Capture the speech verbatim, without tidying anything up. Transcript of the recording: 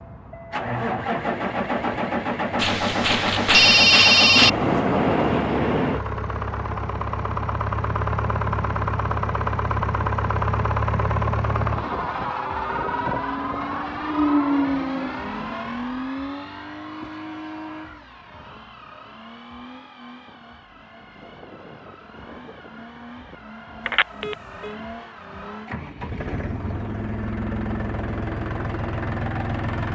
(no speech)